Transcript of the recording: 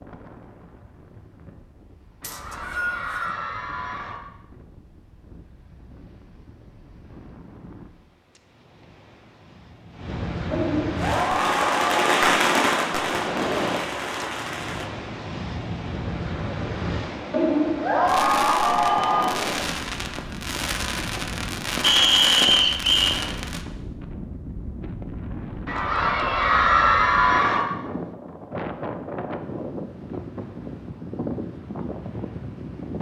(no speech)